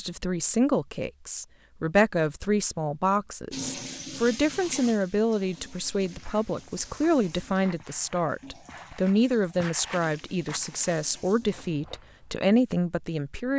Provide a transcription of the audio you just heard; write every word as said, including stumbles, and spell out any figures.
of three single cakes, Rebecca of three small boxes, for a difference in their ability to persuade the public was clearly defined at the start, though neither of them ascribed either success or defeat to anything but the imperial